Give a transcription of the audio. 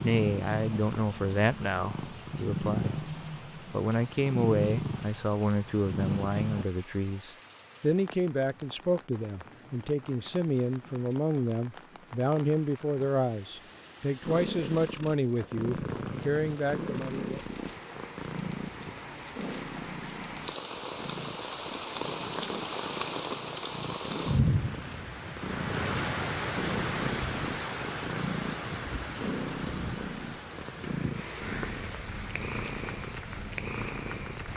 "Nay, I don't know for that now," he replied, "but when I came away I saw one or two of them lying under the trees." Then he came back and spoke to them, and taking Simeon from among them, bound him before their eyes. "Take twice as much money with you, carrying back the money that